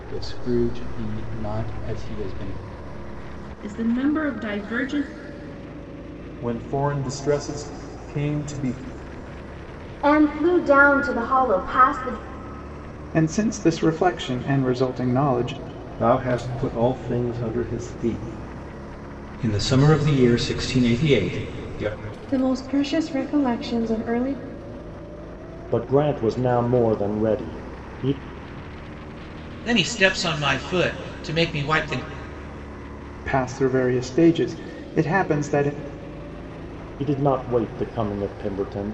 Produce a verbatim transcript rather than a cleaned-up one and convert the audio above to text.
If Scrooge be not as he has been. Is the number of divergent. When foreign distresses came to be. And flew down to the hollow past the. And since this reflection and resulting knowledge, thou hast put all things under his feet. In the summer of the year sixteen eighty-eight, yep. The most precious recollections of early. But Grant was now more than ready. He... Then he steps on my foot to make me wipe the. Pass through various stages. It happens that it. He did not wait the coming of Pemberton.